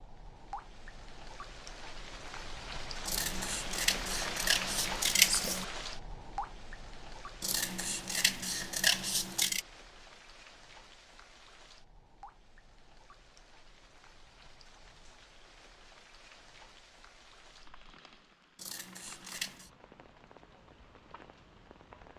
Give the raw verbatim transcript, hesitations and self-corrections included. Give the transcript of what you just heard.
(no speech)